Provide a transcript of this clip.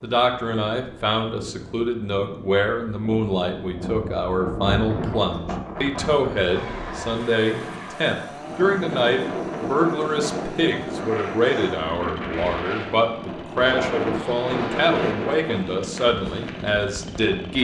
The doctor and I found a secluded nook where, in the moonlight, we took our final plunge. A towhead, Sunday 10th. During the night, burglarious pigs would have raided our larder, but the crash of a falling kettle awakened us suddenly, as did geese.